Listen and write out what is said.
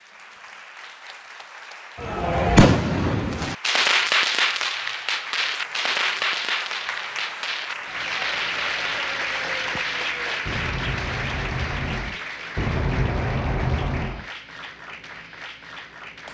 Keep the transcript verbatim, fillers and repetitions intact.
(no speech)